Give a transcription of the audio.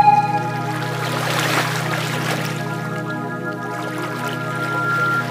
(no speech)